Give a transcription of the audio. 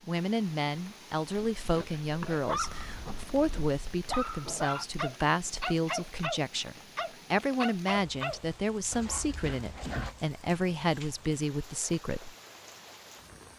Women and men, elderly folk and young girls, forthwith betook themselves to the vast fields of conjecture. Everyone imagined that there was some secret in it, and every head was busy with the secret.